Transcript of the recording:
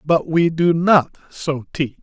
but we do not sow tea.